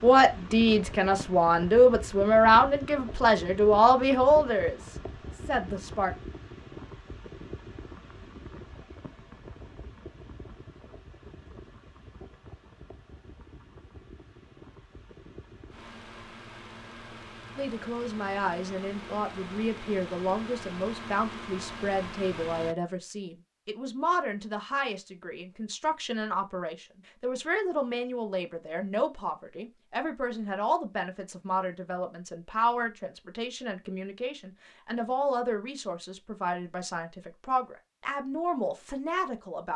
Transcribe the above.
What deeds can a swan do but swim around and give pleasure to all beholders? Said the Spartan. To close my eyes, and in thought would reappear the longest and most bountifully spread table I had ever seen. It was modern to the highest degree in construction and operation. There was very little manual labor there, no poverty. Every person had all the benefits of modern developments in power, transportation, and communication, and of all other resources provided by scientific progress. Abnormal, fanatical about